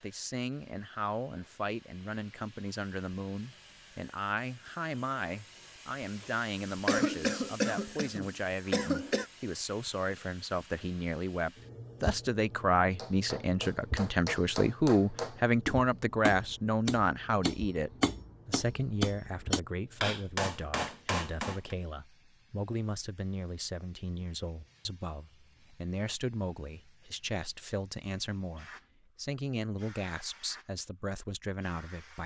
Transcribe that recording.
They sing and howl and fight and run in companies under the moon. And I am dying in the marshes of that poison which I have eaten." He was so sorry for himself that he nearly wept. "Thus do they cry," Nisa answered contemptuously, "who, having torn up the grass, know not how to eat it." The second year after the great fight with Red Dog and the death of Akela, Mowgli must have been nearly 17 years old. Above, and there stood Mowgli, his chest filled to answer more, sinking in little gasps as the breath was driven out of it by